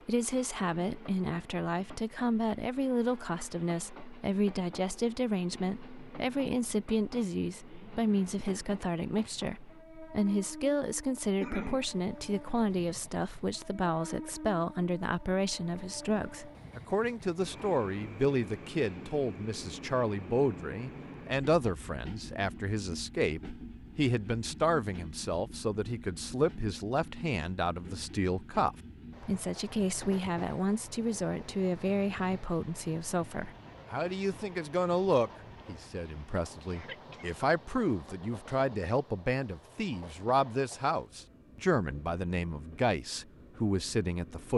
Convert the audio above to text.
It is his habit in afterlife to combat every little costiveness, every digestive derangement, every incipient disease by means of his cathartic mixture, and his skill is considered proportionate to the quantity of stuff which the bowels expel under the operation of his drugs. According to the story Billy the Kid told Mrs. Charlie Beaudry and other friends after his escape, he had been starving himself so that he could slip his left hand out of the steel cuff. In such a case, we have at once to resort to a very high potency of sulfur. How do you think it's going to look, he said impressively, if I prove that you've tried to help a band of thieves rob this house? A German by the name of Geiss, who was sitting at the foot